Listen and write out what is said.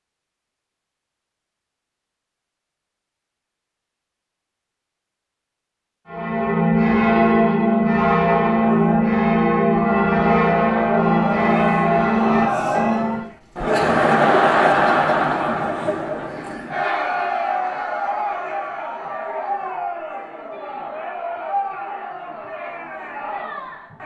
(no speech)